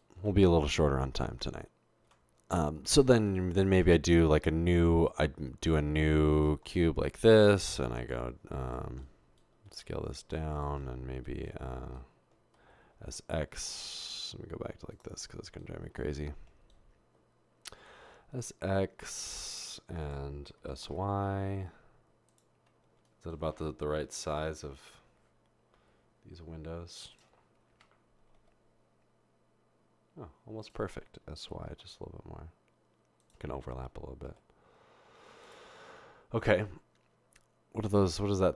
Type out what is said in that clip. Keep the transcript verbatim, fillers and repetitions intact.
we'll be a little shorter on time tonight. Um, so then, then maybe I do like a new, I do a new cube like this, and I go, um, scale this down, and maybe, uh, as X, let me go back to like this, cause it's gonna drive me crazy. As X and as Y. Is that about the, the right size of these windows? Oh, almost perfect. S Y, just a little bit more. Can overlap a little bit. Okay. What are those? What is that